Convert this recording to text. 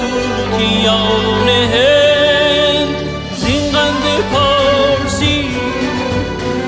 (no speech)